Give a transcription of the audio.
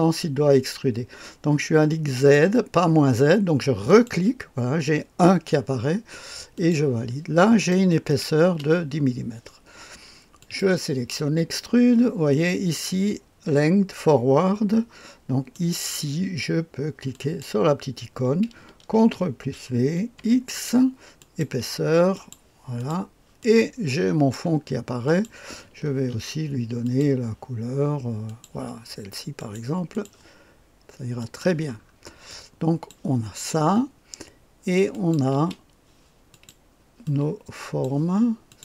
il doit extruder. Donc je lui indique Z, pas moins Z, donc je reclique, voilà, j'ai 1 qui apparaît, et je valide. Là, j'ai une épaisseur de 10 mm. Je sélectionne Extrude, vous voyez ici, Length Forward, donc ici, je peux cliquer sur la petite icône, CTRL+V, X, épaisseur, voilà, et j'ai mon fond qui apparaît. Je vais aussi lui donner la couleur, voilà, celle-ci par exemple, ça ira très bien. Donc on a ça, et on a nos formes,